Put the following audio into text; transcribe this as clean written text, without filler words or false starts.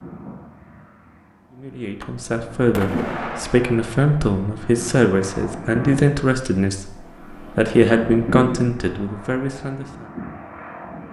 Mediate himself further, speaking the firm tone of his services and disinterestedness, that he had been contented with a very slender sum.